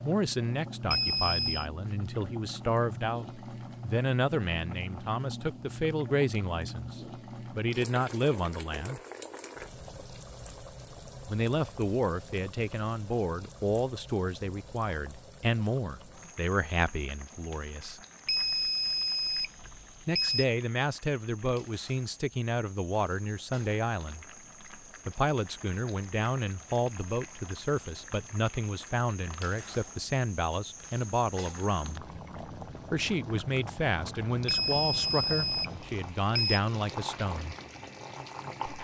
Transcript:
Morrison next occupied the island until he was starved out. Then another man named Thomas took the fatal grazing license, but he did not live on the land. When they left the wharf they had taken on board all the stores they required, and more. They were happy and glorious. Next day the masthead of their boat was seen sticking out of the water near Sunday Island. The pilot schooner went down and hauled the boat to the surface, but nothing was found in her except the sand ballast and a bottle of rum. Her sheet was made fast, and when the squall struck her, she had gone down like a stone.